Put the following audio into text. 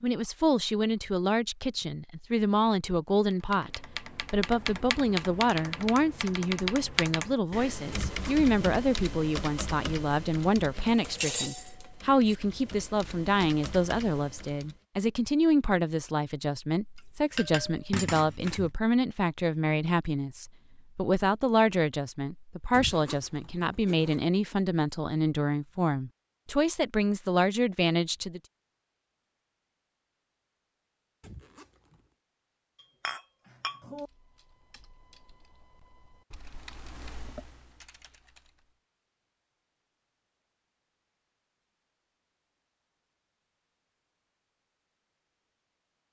When it was full she went into a large kitchen and threw them all into a golden pot. But above the bubbling of the water, Houarn seemed to hear the whispering of little voices. You remember other people you once thought you loved and wonder, panic-stricken, how you can keep this love from dying as those other loves did. As a continuing part of this life adjustment, sex adjustment can develop into a permanent factor of married happiness. But without the larger adjustment, the partial adjustment cannot be made in any fundamental and enduring form. Choice that brings the larger advantage to the